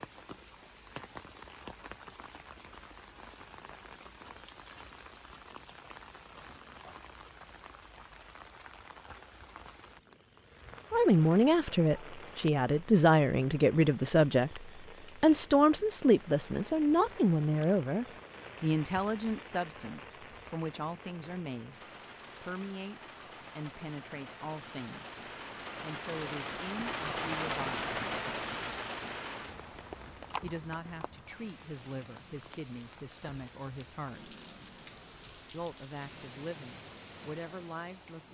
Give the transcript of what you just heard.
Charming morning after it," she added, desiring to get rid of the subject. "And storms and sleeplessness are nothing when they are over." The intelligent substance from which all things are made permeates and penetrates all things, and so it is in and through your body. He does not have to treat his liver, his kidneys, his stomach, or his heart. The result of active living, whatever lives must